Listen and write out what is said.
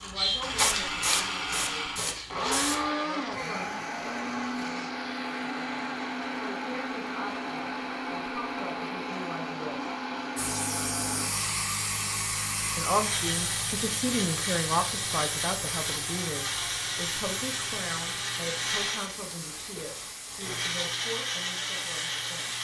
Obviously, he succeeded in clearing off the supplies without the help of the beaters. They totally crowned by the co-counsel of the Lucia, who was the most forced and